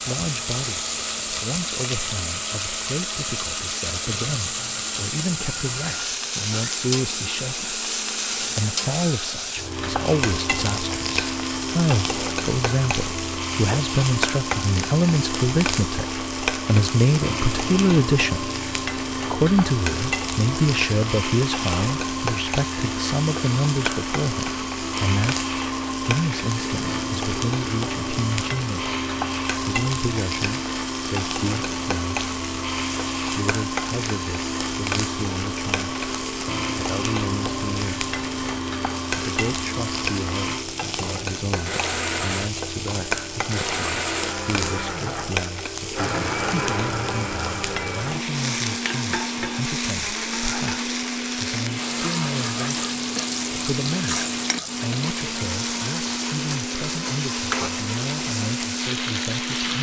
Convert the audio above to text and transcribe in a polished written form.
Large bodies, once overthrown, are with great difficulty set up again, or even kept erect when once seriously shaken, and the fall of such is always disastrous. Child, for example, who has been instructed in the elements of arithmetic, and has made a particular addition, according to rule, may be assured that he is found with respect to the sum of the numbers before him, and that, in this instance, is within the reach of human genius. Even possession, safety, life, he would have hazarded to lose the only child, without amends from the earth. But the great trust he held was not his own, and as to that of Mitchell, he was a strict man of duty. People are endowed with a larger measure of genius or independence, perhaps, designed still more indulgence. For the moment, I am much afraid, lest even the present undertaking be more than men can safely venture to